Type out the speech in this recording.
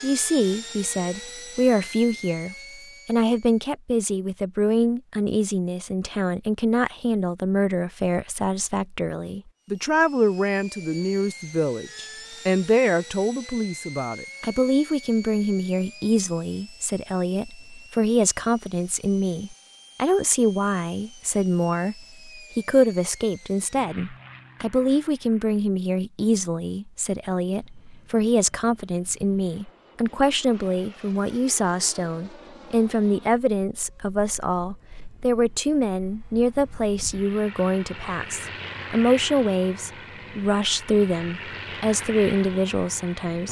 "You see," he said, "we are few here, and I have been kept busy with a brewing uneasiness in town and cannot handle the murder affair satisfactorily." The traveler ran to the nearest village, and there told the police about it. "I believe we can bring him here easily," said Elliot, "for he has confidence in me." "I don't see why," said Moore. "He could have escaped instead." "I believe we can bring him here easily," said Elliot, "for he has confidence in me. Unquestionably, from what you saw, Stone, and from the evidence of us all, there were 2 men near the place you were going to pass. Emotional waves rushed through them, as through individuals sometimes.